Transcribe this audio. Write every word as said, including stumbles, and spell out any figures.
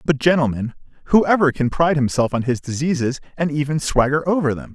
But gentlemen, whoever can pride himself on his diseases and even swagger over them?